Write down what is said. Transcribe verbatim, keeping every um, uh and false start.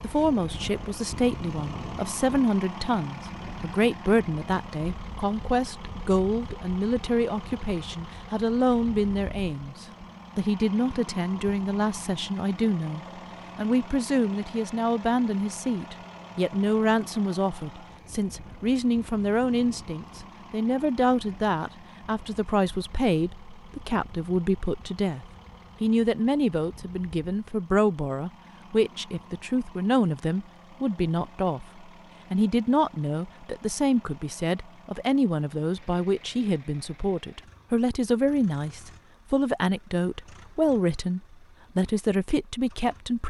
The foremost ship was a stately one, of seven hundred tons, a great burden at that day. Conquest, gold, and military occupation had alone been their aims. That he did not attend during the last session I do know, and we presume that he has now abandoned his seat. Yet no ransom was offered, since, reasoning from their own instincts, they never doubted that, after the price was paid, the captive would be put to death. He knew that many votes had been given for Browborough, which, if the truth were known of them, would be knocked off, and he did not know that the same could be said of any one of those by which he had been supported. Her letters are very nice, full of anecdote, well written, letters that are fit to be kept and